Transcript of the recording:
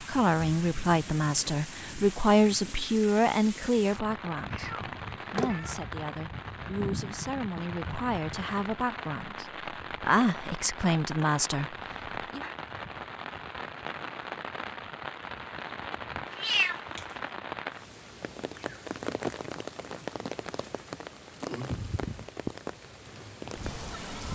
"Colouring," replied the master, "requires a pure and clear background." "Then," said the other, "rules of ceremony require to have a background." "Ah!" exclaimed the master.